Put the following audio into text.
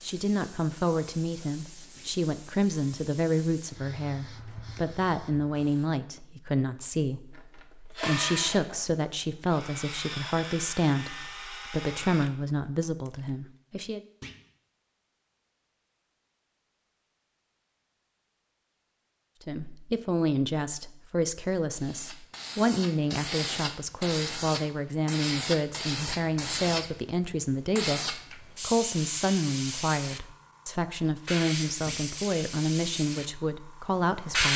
She did not come forward to meet him. She went crimson to the very roots of her hair, but that in the waning light he could not see. And she shook so that she felt as if she could hardly stand, but the tremor was not visible to him. If she had him, if only in jest, for his carelessness. One evening after the shop was closed, while they were examining the goods and comparing the sales with the entries in the daybook, Coulson suddenly inquired, the satisfaction of feeling himself employed on a mission which would call out his past